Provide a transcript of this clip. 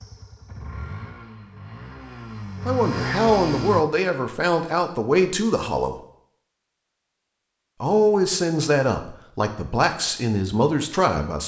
I wonder how in the world they ever found out the way to the hollow. Always sends that up, like the blacks in his mother's tribe, I